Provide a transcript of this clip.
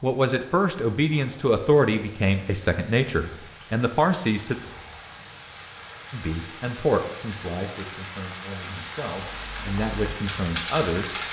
What was at first obedience to authority became a second nature, and the Parsis to beef and pork, since life which concerns only himself and that which concerns others